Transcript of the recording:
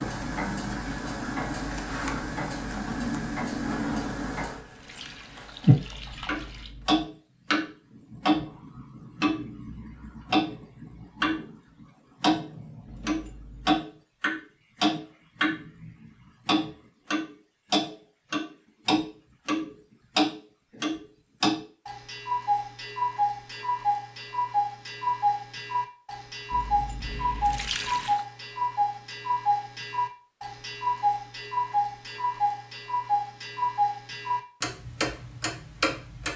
(no speech)